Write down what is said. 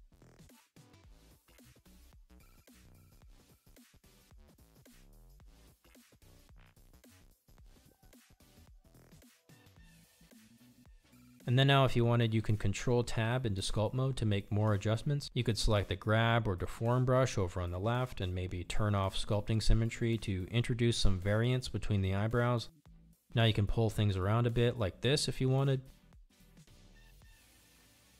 And then now if you wanted, you can Control Tab into sculpt mode to make more adjustments. You could select the grab or deform brush over on the left and maybe turn off sculpting symmetry to introduce some variance between the eyebrows. Now you can pull things around a bit like this if you wanted.